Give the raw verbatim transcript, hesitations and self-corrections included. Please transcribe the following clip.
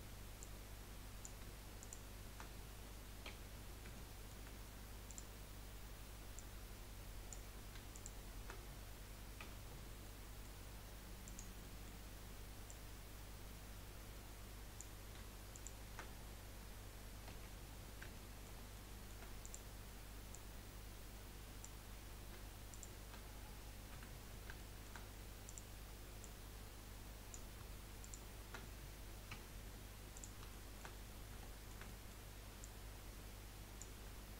(no speech)